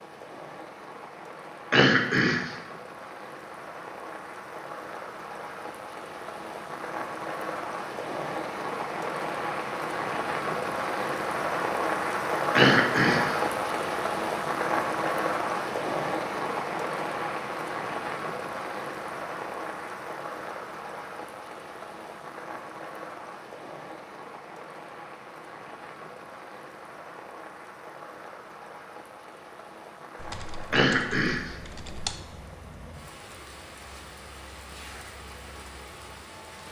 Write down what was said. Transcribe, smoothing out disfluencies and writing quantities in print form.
(no speech)